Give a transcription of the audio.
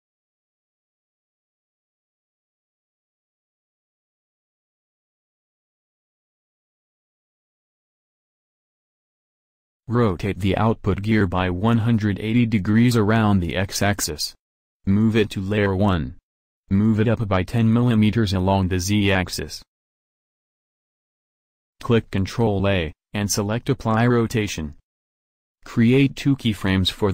Rotate the output gear by 180 degrees around the x-axis. Move it to layer 1. Move it up by 10 mm along the z-axis. Click Ctrl A, and select Apply Rotation. Create 2 keyframes for